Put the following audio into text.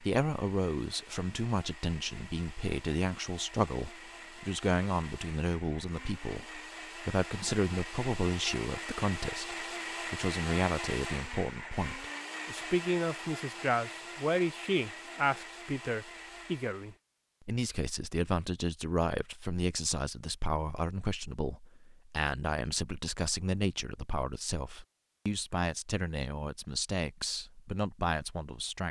The error arose from too much attention being paid to the actual struggle which was going on between the nobles and the people, without considering the probable issue of the contest, which was in reality the important point. Speaking of Mrs. Grass, where is she? Asked Peter eagerly. In these cases, the advantages derived from the exercise of this power are unquestionable, and I am simply discussing the nature of the power itself, used by its tyranny or its mistakes, but not by its want of strength.